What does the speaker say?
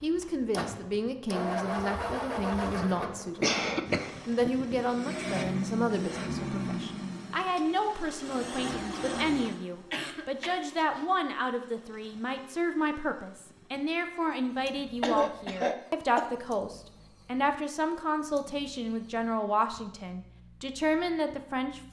He was convinced that being a king was exactly the thing that was not suited to him, and that he would get on much better in some other business or profession. I had no personal acquaintance with any of you, but judged that one out of the three might serve my purpose, and therefore invited you all here. I arrived off the coast, and after some consultation with General Washington, determined that the French